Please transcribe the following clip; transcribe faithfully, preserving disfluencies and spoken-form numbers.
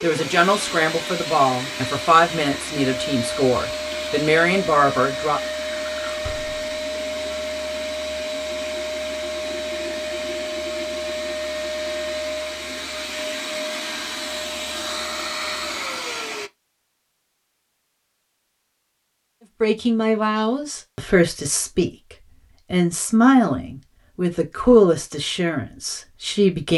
There was a general scramble for the ball, and for five minutes neither team scored. Then Marion Barber dropped... Breaking my vows? First to speak, and smiling with the coolest assurance, she began